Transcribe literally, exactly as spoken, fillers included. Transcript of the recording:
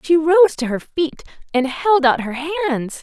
She rose to her feet and held out her hands.